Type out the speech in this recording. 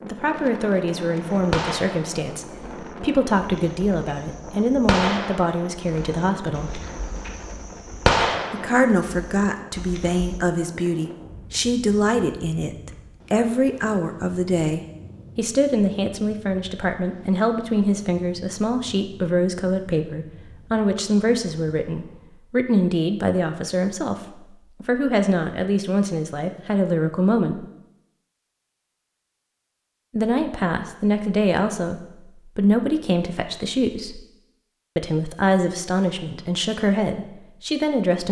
The proper authorities were informed of the circumstance. People talked a good deal about it, and in the morning the body was carried to the hospital. The cardinal forgot to be vain of his beauty. She delighted in it every hour of the day. He stood in the handsomely furnished apartment and held between his fingers a small sheet of rose-colored paper, on which some verses were written indeed by the officer himself. For who has not, at least once in his life, had a lyrical moment? The night passed, the next day also, but nobody came to fetch the shoes. But him with eyes of astonishment and shook her head. She then addressed